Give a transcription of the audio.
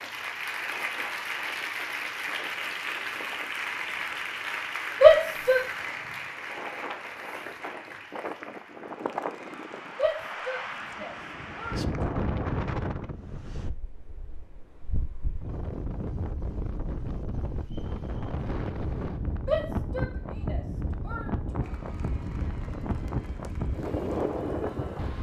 (no speech)